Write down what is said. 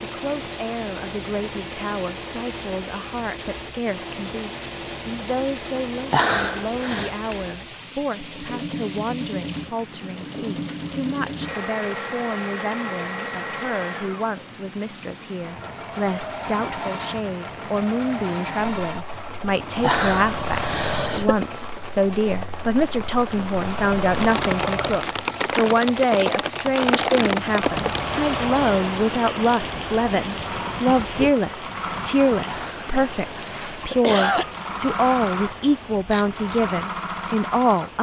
Close air of the grated tower stifles a heart that scarce can beat. And though so late and lone the hour, forth pass her wandering, faltering feet, too much the buried form resembling of her who once was mistress here, lest doubtful shade or moonbeam trembling might take her aspect, once so dear. But Mr. Tulkinghorn found out nothing from Crook, for one day a strange thing happened. Meant love without lust's leaven, love fearless, tearless, perfect, pure, to all with equal bounty given, in all